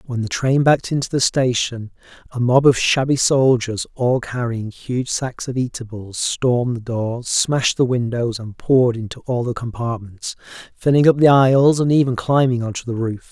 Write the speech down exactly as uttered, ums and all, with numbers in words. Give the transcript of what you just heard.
When the train backed into the station, a mob of shabby soldiers, all carrying huge sacks of eatables, stormed the doors, smashed the windows and poured into all the compartments, filling up the aisles and even climbing onto the roof.